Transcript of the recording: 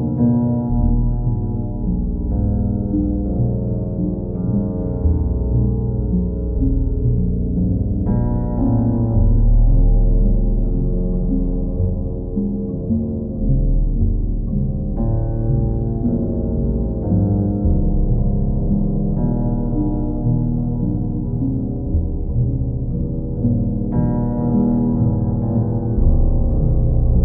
(no speech)